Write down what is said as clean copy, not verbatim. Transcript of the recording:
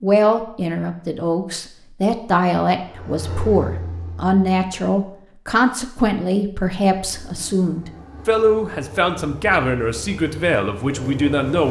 "Well," interrupted Oakes, "that dialect was poor, unnatural, consequently perhaps assumed. Fellow has found some cavern or secret veil of which we do not know